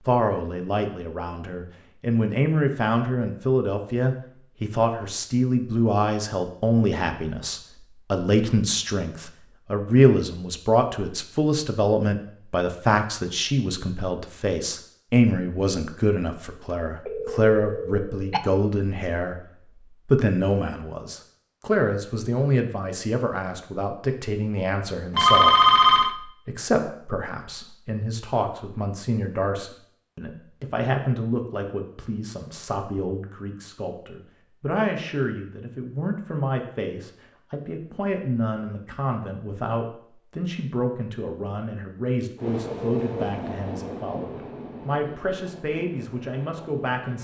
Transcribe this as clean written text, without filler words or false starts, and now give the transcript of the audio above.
Varro lay lightly around her, and when Amory found her in Philadelphia he thought her steely blue eyes held only happiness, a latent strength, a realism was brought to its fullest development by the facts that she was compelled to face. Amory wasn't good enough for Clara. Clara Ripley, golden hair, but then no man was. Clara's was the only advice he ever asked without dictating the answer himself, except, perhaps, in his talks with Monsignor Darcy. If I happen to look like what pleased some soppy old Greek sculptor, but I assure you that if it weren't for my face, I'd be a quiet nun in the convent without... Then she broke into a run, and her raised voice floated back to him as he followed. My precious babies, which I must go back and